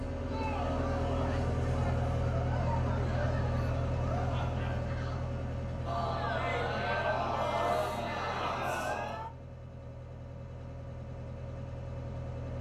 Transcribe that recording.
(no speech)